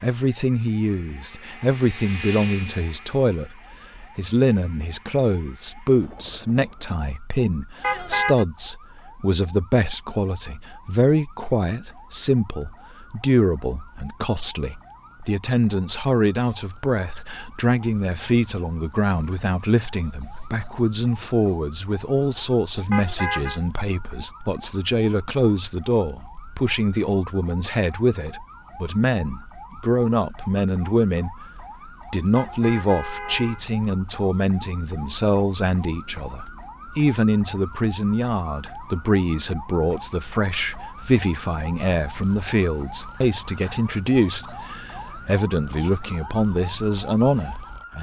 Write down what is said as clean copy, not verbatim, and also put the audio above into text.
Everything he used, everything belonging to his toilet, his linen, his clothes, boots, necktie, pin, studs, was of the best quality, very quiet, simple, durable, and costly. The attendants hurried out of breath, dragging their feet along the ground without lifting them, backwards and forwards with all sorts of messages and papers. But the jailer closed the door, pushing the old woman's head with it. But men, grown-up men and women, did not leave off cheating and tormenting themselves and each other. Even into the prison yard, the breeze had brought the fresh, vivifying air from the fields, place to get introduced, evidently looking upon this as an honour.